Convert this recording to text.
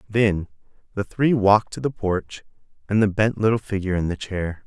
Then the three walked to the porch and the bent little figure in the chair.